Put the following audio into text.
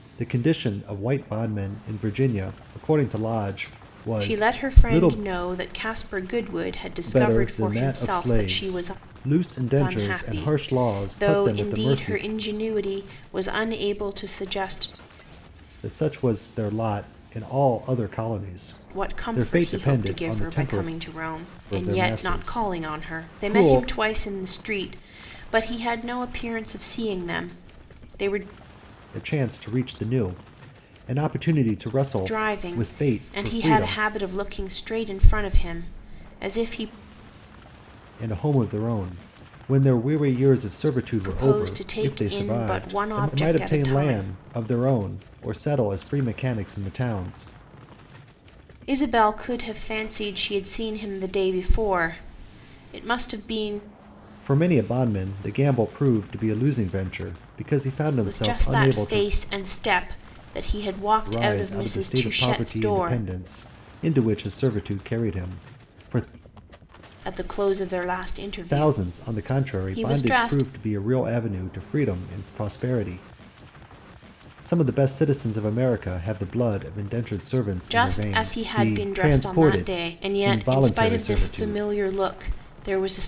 The condition of white bondmen in Virginia, according to Lodge, was she let her friend know that Caspar Goodwood had discovered for himself that she was loose indentures unhappy, and harsh laws though put them indeed at the mercy. Her ingenuity was unable to suggest that such was their lot in all other colonies. What comfort he hoped to give her by coming to Rome, and yet not calling on her. They met him twice in the street, but he had no appearance of seeing them. They were a chance to reach the new, an opportunity to wrestle driving with fate, and he had a habit of looking straight in front of him, as if he in a home of their own. When their weary years of servitude were over, if they survived, they might obtain land of their own, or settle as free mechanics in the towns. Isabel could have fancied she had seen him the day before. It must have been. For many a bondman, the gamble proved to be a losing venture, because he found himself unable to face and step that he had walked out of Mrs. Touchette's door, into which his servitude carried him. For at the close of their last interview, thousands, on the contrary, bondage proved to be a real avenue to freedom and prosperity. Some of the best citizens of America have the blood of indentured servants in their veins. Just as he had been dressed on that day, and yet, in spite of this familiar look, there was a